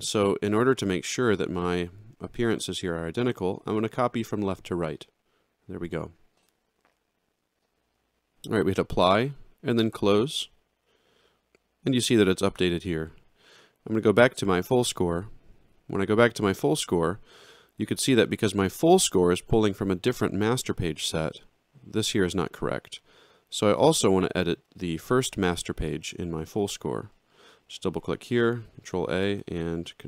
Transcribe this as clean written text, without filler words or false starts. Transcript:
So in order to make sure that my appearances here are identical, I'm going to copy from left to right. There we go. All right, we hit apply and then close. And you see that it's updated here. I'm going to go back to my full score. When I go back to my full score, you could see that because my full score is pulling from a different master page set, this here is not correct. So I also want to edit the first master page in my full score. Just double click here, Control A and